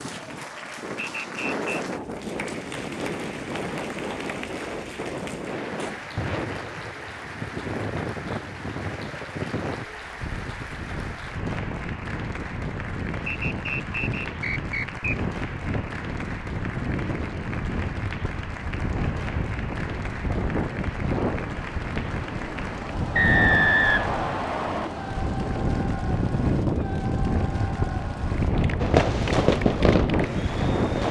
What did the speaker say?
(no speech)